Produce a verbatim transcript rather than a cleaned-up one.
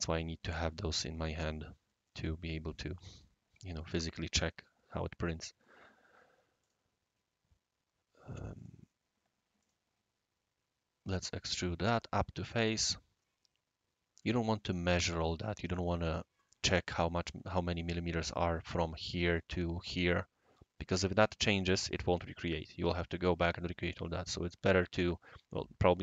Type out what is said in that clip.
That's why I need to have those in my hand to be able to, you know, physically check how it prints. Um, let's extrude that up to face. You don't want to measure all that. You don't want to check how much, how many millimeters are from here to here, because if that changes, it won't recreate. You will have to go back and recreate all that. So it's better to, well, probably